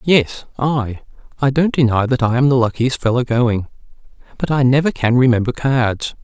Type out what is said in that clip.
Yes, I don't deny that I am the luckiest fellow going, but I never can remember cards.